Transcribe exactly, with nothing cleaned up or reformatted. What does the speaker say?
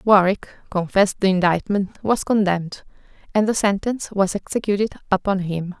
Warwick confessed the indictment, was condemned, and the sentence was executed upon him.